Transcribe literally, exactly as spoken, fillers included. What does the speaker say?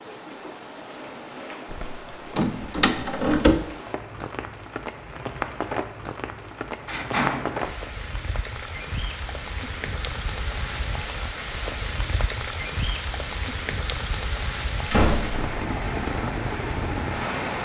(no speech)